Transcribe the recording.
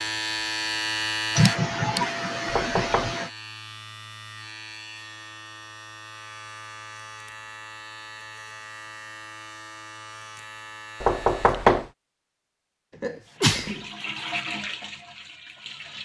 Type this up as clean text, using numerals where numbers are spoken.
(no speech)